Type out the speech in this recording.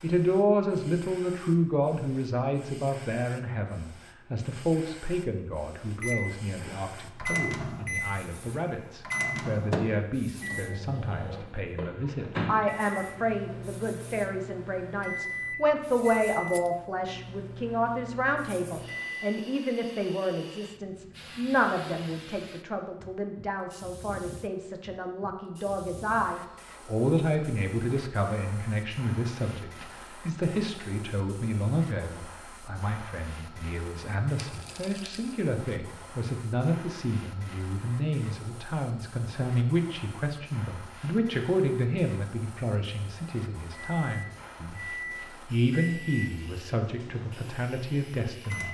It adores as little the true God who resides above there in heaven as the false pagan god who dwells near the Arctic Pole in the Isle of the Rabbits, where the dear beast goes sometimes to pay him a visit. I am afraid the good fairies and brave knights went the way of all flesh with King Arthur's Round Table, and even if they were in existence, none of them would take the trouble to limp down so far to save such an unlucky dog as I. All that I have been able to discover in connection with this subject is the history told me long ago by my friend Niels Andersen. The most singular thing was that none of the seamen knew the names of the towns concerning which he questioned them, and which, according to him, had been flourishing cities in his time. Even he was subject to the fatality of destiny,